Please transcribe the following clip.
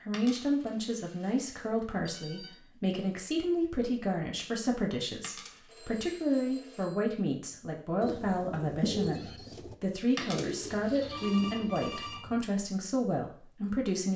Arranged on bunches of nice curled parsley, make an exceedingly pretty garnish for supper dishes, particularly for white meats like boiled fowl à la béchamel. The three colors scarlet, green, and white contrasting so well and producing